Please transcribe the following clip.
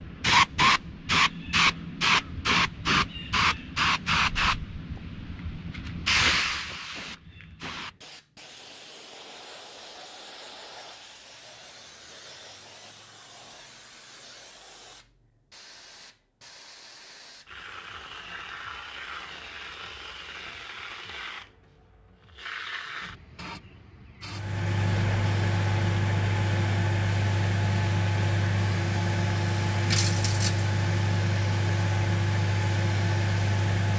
(no speech)